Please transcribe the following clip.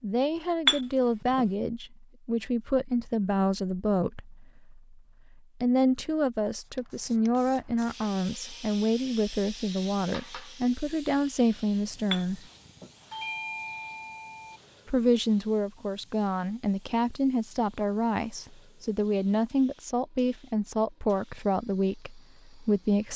They had a good deal of baggage, which we put into the bows of the boat, and then two of us took the Señora in our arms, and waded with her through the water, and put her down safely in the stern. Provisions were, of course, gone, and the captain had stopped our rice, so that we had nothing but salt beef and salt pork throughout the week, with the exception of the 1 or 2 days of beef.